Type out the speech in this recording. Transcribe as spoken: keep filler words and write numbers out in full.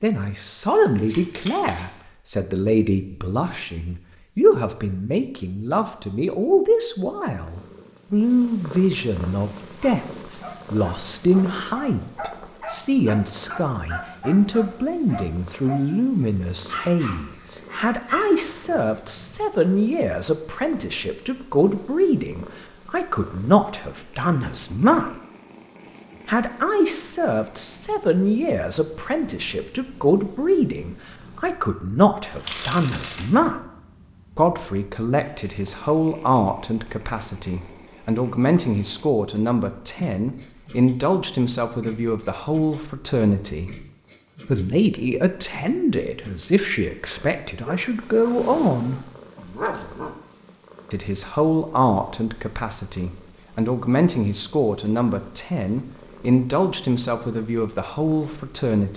"Then I solemnly declare," said the lady, blushing, "you have been making love to me all this while. Blue vision of depth, lost in height, sea and sky interblending through luminous haze. Had I served seven years' apprenticeship to good breeding, I could not have done as much. Had I served seven years' apprenticeship to good breeding, I could not have done as much." Godfrey collected his whole art and capacity, and augmenting his score to number ten, indulged himself with a view of the whole fraternity. The lady attended, as if she expected I should go on. Did his whole art and capacity, and augmenting his score to number ten, indulged himself with a view of the whole fraternity.